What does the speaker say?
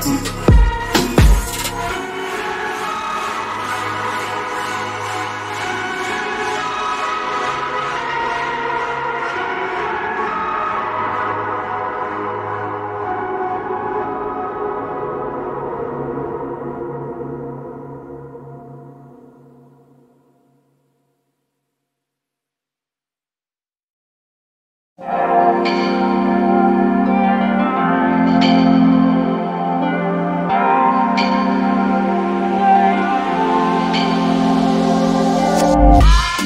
(no speech)